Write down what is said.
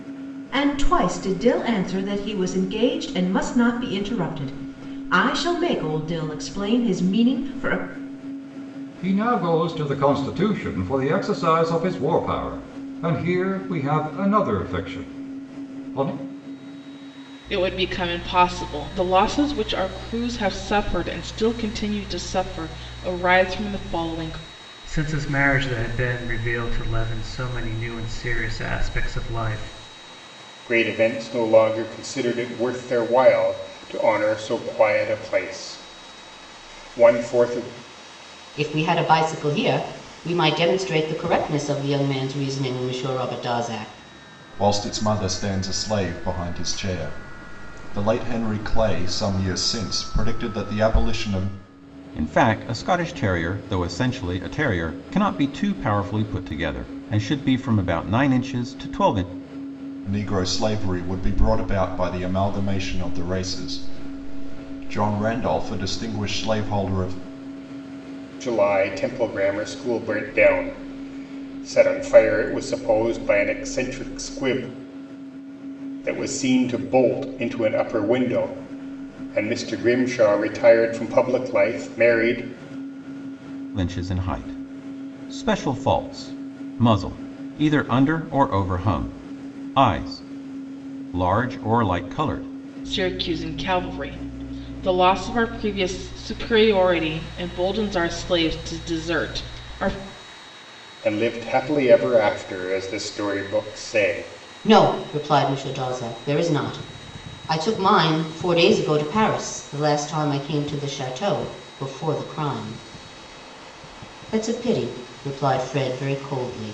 And twice did Dill answer that he was engaged and must not be interrupted. I shall make old Dill explain his meaning for a... He now goes to the Constitution for the exercise of his war power. And here we have another fiction. Honey? It would become impossible. The losses which our crews have suffered and still continue to suffer arise from the following. Since his marriage there had been revealed to leaven so many new and serious aspects of life. Great events no longer considered it worth their while to honor so quiet a place. 1/4 of... If we had a bicycle here, we might demonstrate the correctness of the young man's reasoning in Monsieur Robert Darzac. Whilst its mother stands a slave behind his chair. The late Henry Clay, some years since, predicted that the abolition of... In fact, a Scottish Terrier, though essentially a terrier, cannot be too powerfully put together, and should be from about 9 inches to 12 inches. Negro slavery would be brought about by the amalgamation of the races. John Randolph, a distinguished slaveholder of... July, Temple Grammar School burnt down. Set on fire, it was supposed, by an eccentric squib that was seen to bolt into an upper window, and Mr. Grimshaw retired from public life, married... inches in height. Special faults. Muzzle, either under or overhung. Eyes, large or light-colored. Syracusan cavalry. The loss of our previous superiority emboldens our slaves to desert. And lived happily ever after, as the storybooks say. No, replied Monsieur Darzac, there is not. I took mine 4 days ago to Paris, the last time I came to the chateau, before the crime. That's a pity, replied Fred very coldly.